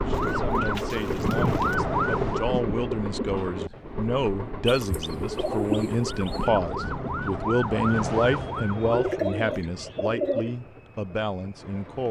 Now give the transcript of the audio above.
As I'm going to say, as long as all wilderness goers know does exist for one instant pause. With Will Banion's life and wealth and happiness lightly a balance in coal.